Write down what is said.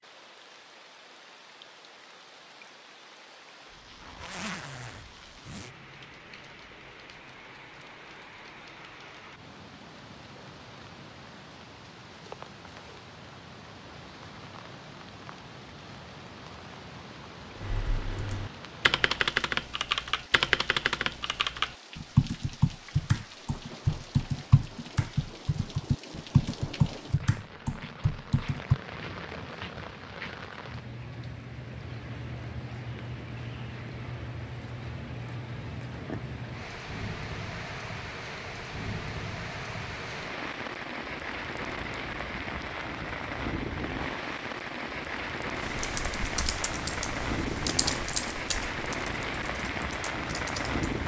(no speech)